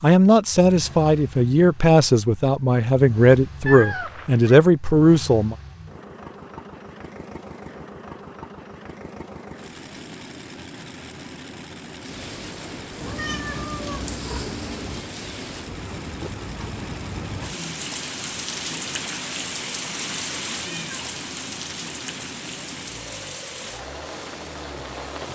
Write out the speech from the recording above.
I am not satisfied if a year passes without my having read it through, and at every perusal